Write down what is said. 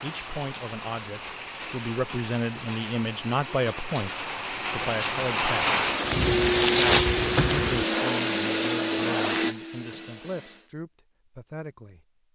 Each point of an object will be represented in the image not by a point, but by a colored patch. The observed blur and indistinct lips drooped pathetically.